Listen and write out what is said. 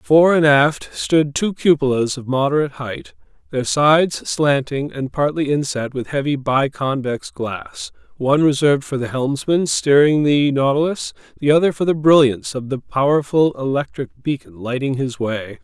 Fore and aft stood 2 cupolas of moderate height, their sides slanting and partly inset with heavy biconvex glass, one reserved for the helmsman steering the Nautilus, the other for the brilliance of the powerful electric beacon lighting his way.